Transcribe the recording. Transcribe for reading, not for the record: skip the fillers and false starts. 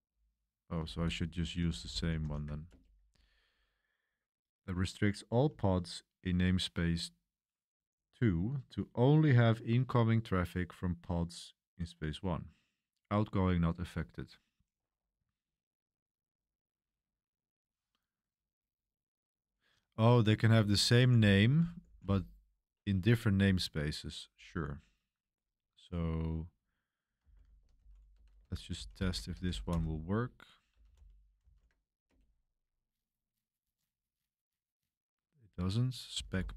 Oh, so I should just use the same one then. That restricts all pods in namespace 2 to only have incoming traffic from pods in space 1. Outgoing not affected. Oh, they can have the same name, but in different namespaces. Sure. So let's just test if this one will work. It doesn't. Spec